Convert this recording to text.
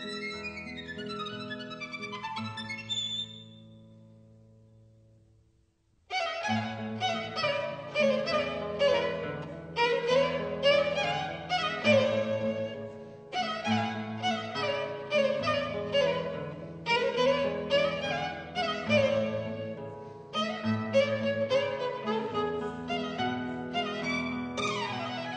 (no speech)